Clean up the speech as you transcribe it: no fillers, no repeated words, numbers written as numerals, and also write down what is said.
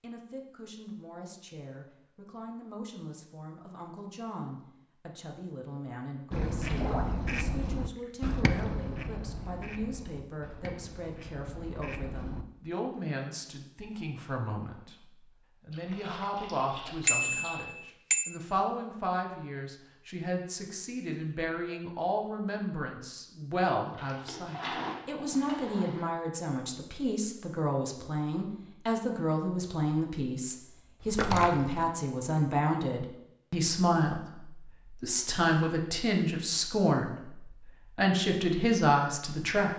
In a thick cushioned Morris chair reclined the motionless form of Uncle John, a chubby little man in gray suit, whose features were temporarily eclipsed by the newspaper that was spread carefully over them. The old man stood thinking for a moment, and then he hobbled off to his own cottage. In the following 5 years she had succeeded in burying all remembrance well out of sight. It was not that he admired so much the piece the girl was playing as the girl who was playing the piece. His pride in Patsy was unbounded. He smiled, this time with a tinge of scorn, and shifted his eyes to the track.